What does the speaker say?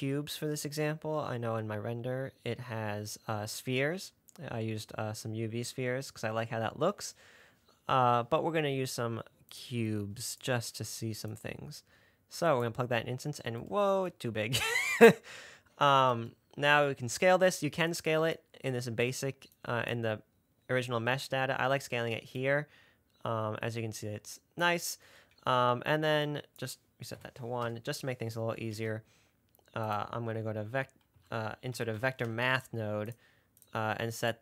cubes for this example. I know in my render it has spheres. I used some UV spheres because I like how that looks. But we're going to use some cubes just to see some things. So we're going to plug that in instance, and whoa, too big. Now we can scale this. You can scale it in this basic, in the original mesh data. I like scaling it here. As you can see, it's nice. And then just reset that to 1 just to make things a little easier. I'm going to go to insert a vector math node and set